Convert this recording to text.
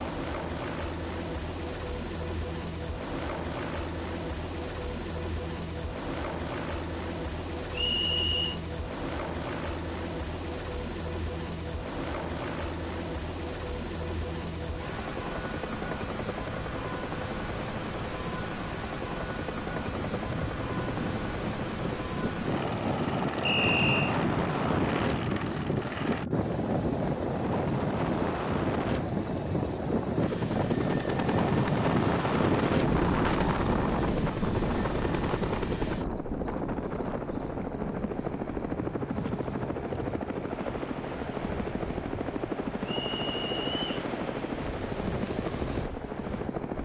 (no speech)